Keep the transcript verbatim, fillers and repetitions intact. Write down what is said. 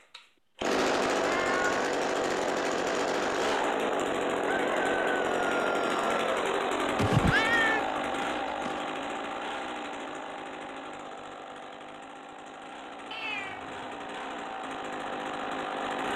(no speech)